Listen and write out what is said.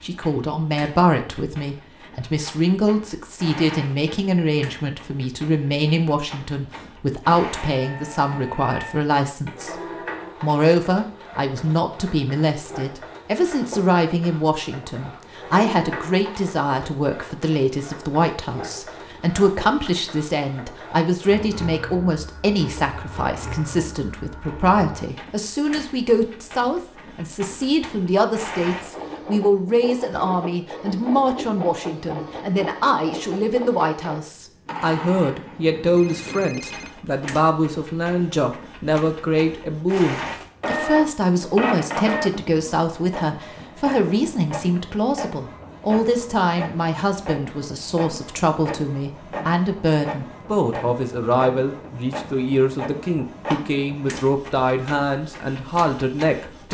She called on Mayor Barrett with me, and Miss Ringgold succeeded in making an arrangement for me to remain in Washington without paying the sum required for a license. Moreover, I was not to be molested. Ever since arriving in Washington, I had a great desire to work for the ladies of the White House, and to accomplish this end, I was ready to make almost any sacrifice consistent with propriety. As soon as we go south and secede from the other states, we will raise an army and march on Washington, and then I shall live in the White House. I heard he had told his friends that the Babus of Naranjal never craved a boon. At first I was almost tempted to go south with her, for her reasoning seemed plausible. All this time my husband was a source of trouble to me, and a burden. Word of his arrival reached the ears of the king, who came with rope-tied hands and haltered neck